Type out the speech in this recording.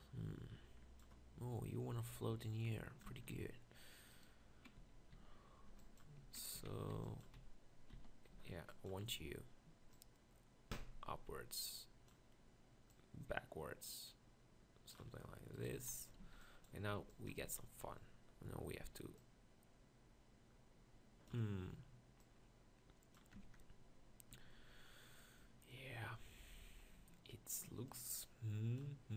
Oh, you want to float in the air. Pretty good. So, yeah, I want you upwards, backwards, something like this. And now we get some fun. Now we have to yeah, it looks